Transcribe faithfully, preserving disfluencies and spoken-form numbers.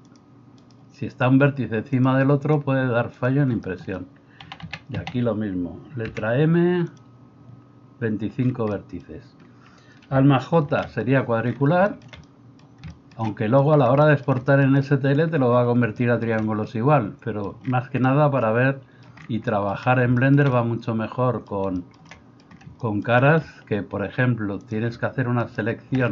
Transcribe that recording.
Si está un vértice encima del otro puede dar fallo en impresión. Y aquí lo mismo. Letra M, veinticinco vértices. Alma J sería cuadricular, aunque luego a la hora de exportar en S T L te lo va a convertir a triángulos igual, pero más que nada para ver y trabajar en Blender va mucho mejor con, con caras que, por ejemplo, tienes que hacer una selección